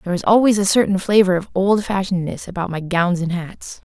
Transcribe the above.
There was always a certain flavor of old-fashionedness about my gowns and hats.